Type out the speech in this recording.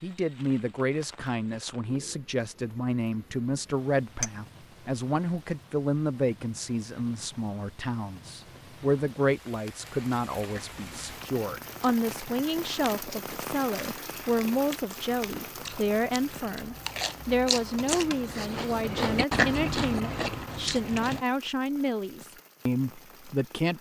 He did me the greatest kindness when he suggested my name to Mr. Redpath as one who could fill in the vacancies in the smaller towns, where the great lights could not always be secured. On the swinging shelf of the cellar were molds of jelly, clear and firm. There was no reason why Janet's entertainment should not outshine Millie's. That can't